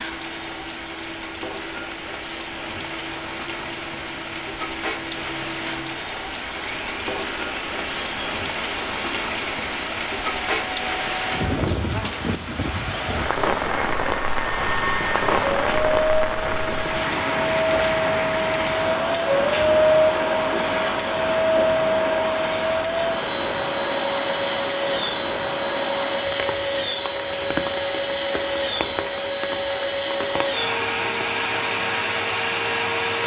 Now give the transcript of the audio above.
(no speech)